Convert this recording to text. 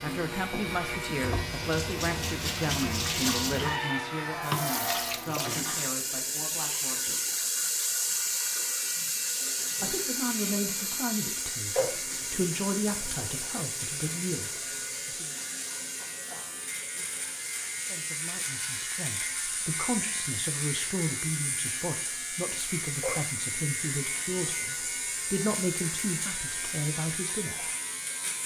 After accompanied musketeers, a closely ranked group of gentlemen in the litter of Monsieur le Cardinal, drawn and carried by 4 black horses. I think the man remained confined to enjoy the appetite of health and a good meal. Sense of lightness and strength, the consciousness of a restored obedience of body, not to speak of the presence of him who had cured him, did not make him too happy to carry about his dinner.